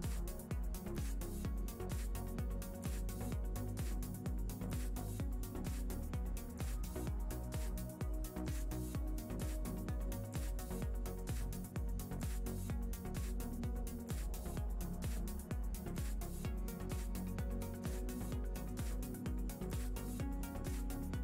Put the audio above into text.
(no speech)